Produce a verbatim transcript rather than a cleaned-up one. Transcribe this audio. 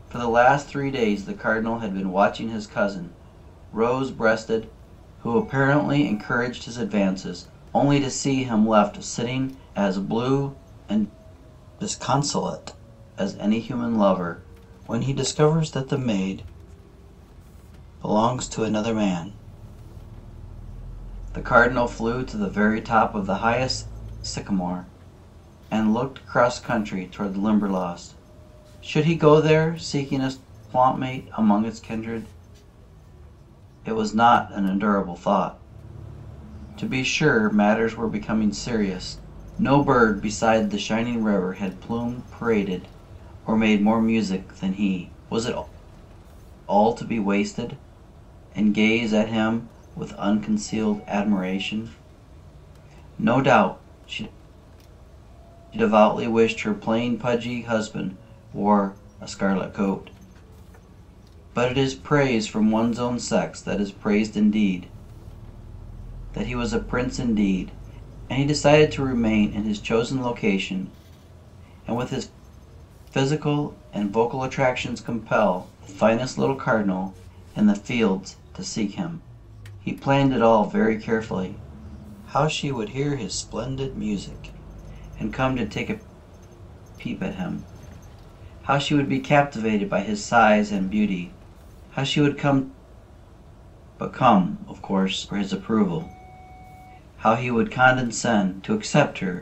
For the last three days the Cardinal had been watching his cousin, rose-breasted, who apparently encouraged his advances, only to see him left sitting as blue and disconsolate as any human lover when he discovers that the maid belongs to another man. The Cardinal flew to the very top of the highest sycamore and looked across country toward the Limberlost. Should he go there, seeking a swamp mate among its kindred? It was not an endurable thought. To be sure, matters were becoming serious. No bird beside the shining river had plumed, paraded, or made more music than he. Was it all to be wasted, and gaze at him with unconcealed admiration? No doubt she devoutly wished her plain, pudgy husband wore a scarlet coat. But it is praise from one's own sex that is praised indeed, that he was a prince indeed, and he decided to remain in his chosen location, and with his physical and vocal attractions compel the finest little cardinal in the fields to seek him. He planned it all very carefully, how she would hear his splendid music and come to take a peep at him, how she would be captivated by his size and beauty, how she would come, but come, of course, for his approval, how he would condescend to accept her